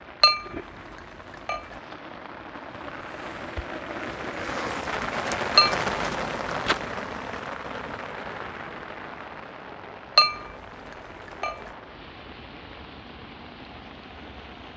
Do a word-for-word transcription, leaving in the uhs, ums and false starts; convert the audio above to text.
(no speech)